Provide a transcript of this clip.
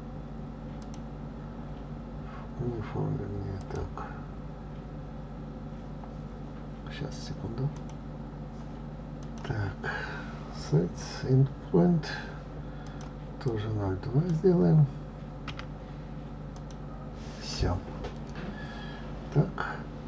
Оформление, так. Сейчас, секунду. Так, sites, endpoint. Тоже 0.2 сделаем. Все. Так,